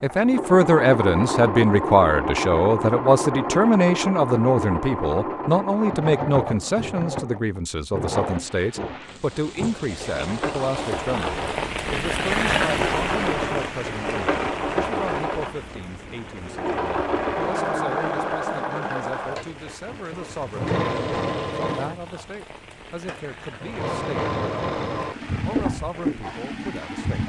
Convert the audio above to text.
If any further evidence had been required to show that it was the determination of the northern people not only to make no concessions to the grievances of the southern states, but to increase them to the last extremity, it was furnished by the proclamation of President Lincoln, issued on April 15, 1861, who was himself as President Lincoln's effort to dissever the sovereignty from that of the state, as if there could be a state or a sovereign people without a state.